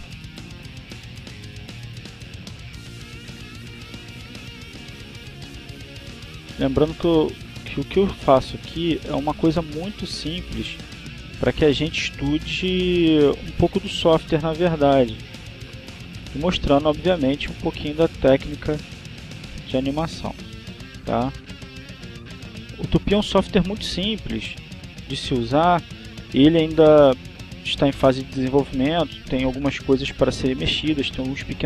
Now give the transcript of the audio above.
Lembrando que o que eu faço aqui é uma coisa muito simples para que a gente estude um pouco do software na verdade, e mostrando obviamente um pouquinho da técnica de animação, tá? O Tupi é um software muito simples de se usar, ele ainda está em fase de desenvolvimento, tem algumas coisas para serem mexidas, tem alguns pequenos